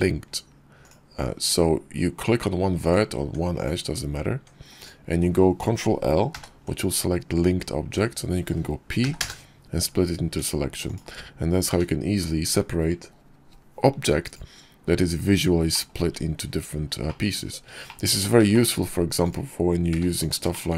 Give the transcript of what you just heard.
linked. So you click on one vert or one edge, doesn't matter, and you go Ctrl L, which will select linked objects, and then you can go P and split it into selection. And that's how you can easily separate object that is visually split into different pieces. This is very useful, for example, for when you're using stuff like